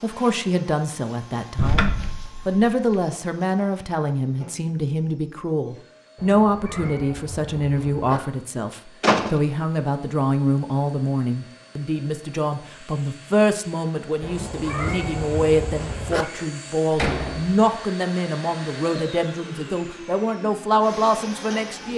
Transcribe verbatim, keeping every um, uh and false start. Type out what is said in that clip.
Of course she had done so at that time, but nevertheless her manner of telling him had seemed to him to be cruel. No opportunity for such an interview offered itself, though he hung about the drawing room all the morning. Indeed, Mister John, from the first moment when he used to be nigging away at them fortune balls, knocking them in among the rhododendrons as though there weren't no flower blossoms for next year.